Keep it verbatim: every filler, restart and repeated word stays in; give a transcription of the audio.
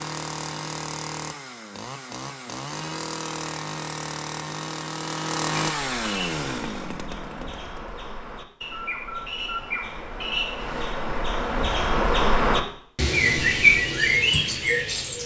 (no speech)